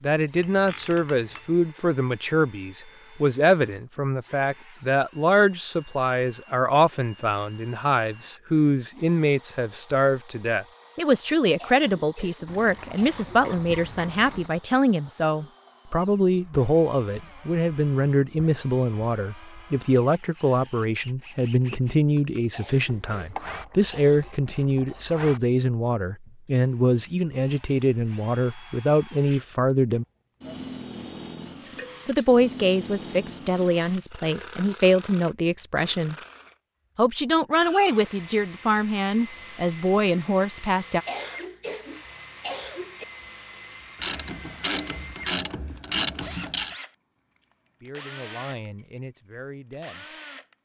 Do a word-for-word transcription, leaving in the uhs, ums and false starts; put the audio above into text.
That it did not serve as food for the mature bees was evident from the fact that large supplies are often found in hives whose inmates have starved to death. It was truly a creditable piece of work, and Missus Butler made her son happy by telling him so. Probably the whole of it would have been rendered immiscible in water if the electrical operation had been continued a sufficient time. This air continued several days in water, and was even agitated in water without any farther dim. But the boy's gaze was fixed steadily on his plate, and he failed to note the expression. "Hope she don't run away with you," jeered the farmhand, as boy and horse passed out. Bearding a lion in its very den.